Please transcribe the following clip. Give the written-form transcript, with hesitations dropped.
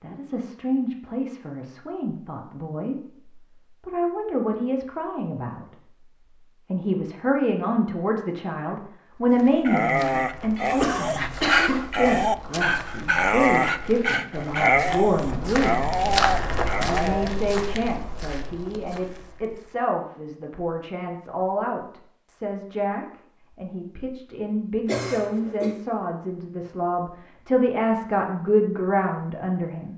"That is a strange place for a swing," thought the boy; "but I wonder what he is crying about." And he was hurrying on towards the child, when a maiden came and spoke to him. "This grass is very different from our warm green." "You may say chance," says he, "and itself is the poor chance all out," says Jack, and he pitched in big stones and sods into the slob till the Ass got good ground under him.